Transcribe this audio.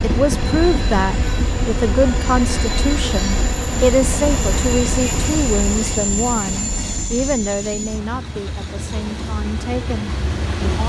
It was proved that, with a good constitution, it is safer to receive 2 wounds than 1, even though they may not be at the same time taken.